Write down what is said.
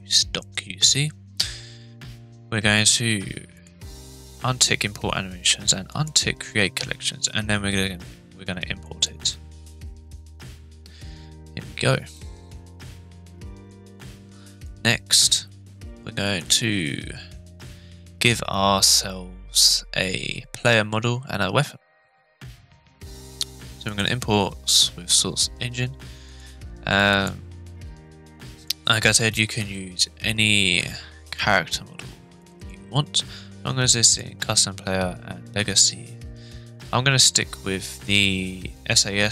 stock QC. We're going to untick import animations and untick create collections, and then we're going to import it. Here we go. Next, we're going to give ourselves a player model and a weapon. So we're going to import with source engine. Like I said, you can use any character model you want, as long as it's in custom player and legacy. I'm going to stick with the SAS